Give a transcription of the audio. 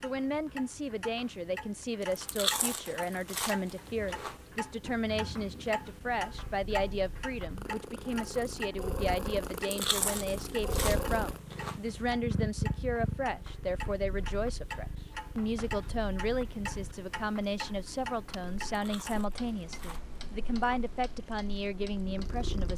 When men conceive a danger, they conceive it as still future and are determined to fear it. This determination is checked afresh by the idea of freedom, which became associated with the idea of the danger when they escaped therefrom. This renders them secure afresh, therefore they rejoice afresh. Musical tone really consists of a combination of several tones sounding simultaneously, the combined effect upon the ear giving the impression of a